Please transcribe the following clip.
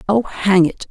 Oh, hang it.